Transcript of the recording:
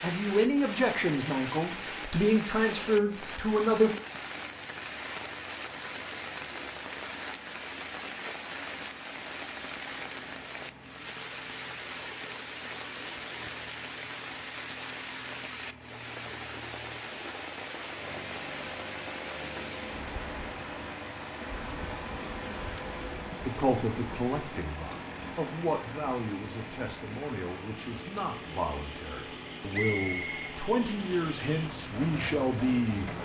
Have you any objections, Michael, to being transferred to another... The cult of the collecting bot. Of what value is a testimonial which is not voluntary? Will 20 years hence we shall be